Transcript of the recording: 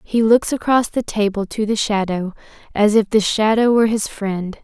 He looks across the table to the shadow, as if the shadow were his friend.